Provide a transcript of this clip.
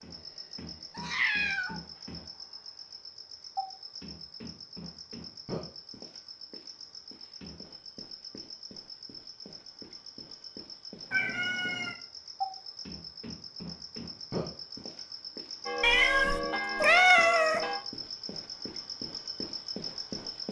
(no speech)